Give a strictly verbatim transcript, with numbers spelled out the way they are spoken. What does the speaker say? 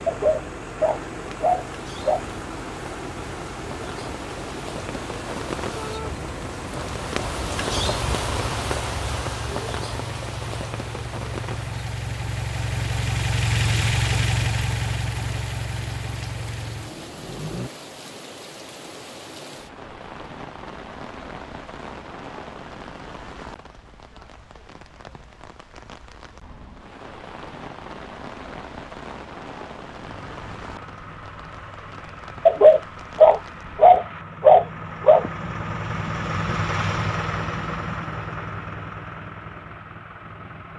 (no speech)